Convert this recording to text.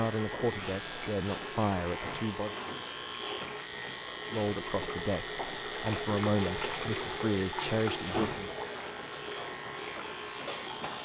on the quarterdeck dared not fire at the 2 bodies rolled across the deck, and for a moment Mr. Freer's cherished existence